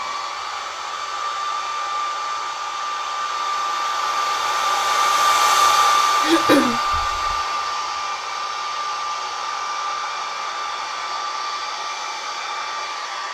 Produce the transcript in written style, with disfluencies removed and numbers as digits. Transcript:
(no speech)